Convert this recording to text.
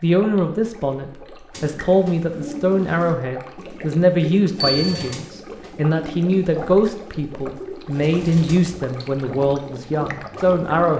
The owner of this bonnet has told me that the stone arrowhead was never used by Indians, in that he knew that ghost people made and used them when the world was young. Stone arrowhead